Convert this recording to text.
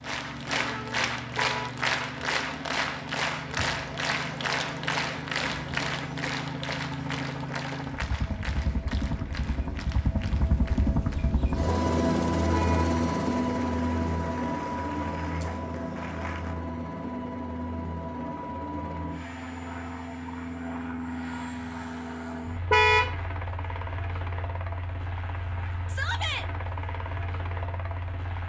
Stop it!